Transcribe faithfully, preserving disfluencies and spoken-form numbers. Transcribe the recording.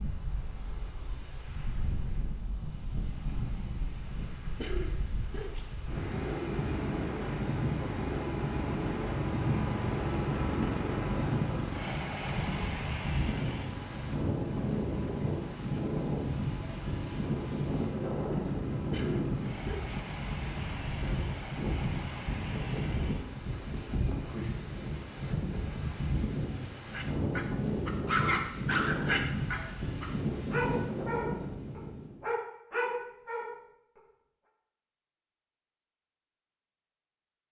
(no speech)